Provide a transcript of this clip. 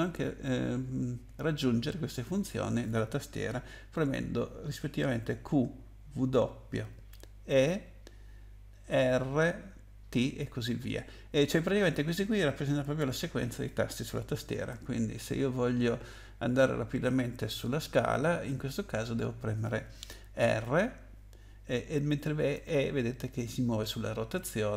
anche raggiungere queste funzioni dalla tastiera premendo rispettivamente Q, W, E, R, T e così via. E cioè praticamente questi qui rappresentano proprio la sequenza dei tasti sulla tastiera, quindi se io voglio andare rapidamente sulla scala, in questo caso devo premere R, e mentre E vedete che si muove sulla rotazione.